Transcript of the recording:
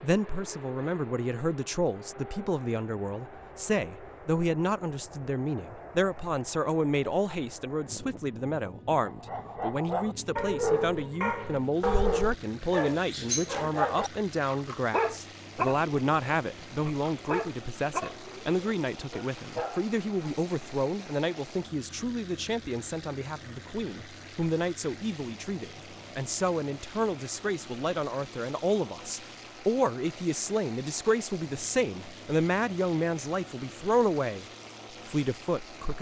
Then Percival remembered what he had heard the trolls, the people of the underworld, say, though he had not understood their meaning. Thereupon Sir Owen made all haste and rode swiftly to the meadow, armed. But when he reached the place, he found a youth in a moldy old jerkin pulling a knight in rich armor up and down the grass. But the lad would not have it, though he longed greatly to possess it. And the Green Knight took it with him, for either he will be overthrown, and the knight will think he is truly the champion sent on behalf of the queen, whom the knight so evilly treated, and so an eternal disgrace will light on Arthur and all of us. Or, if he is slain, the disgrace will be the same, and the mad young man's life will be thrown away. Fleet of foot, quick